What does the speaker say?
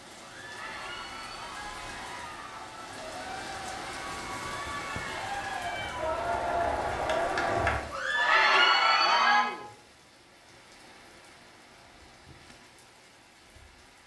(no speech)